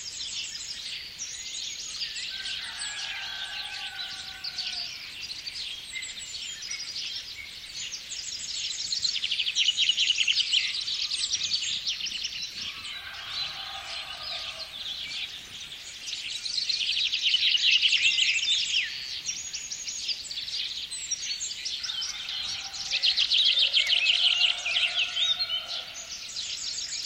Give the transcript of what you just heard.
(no speech)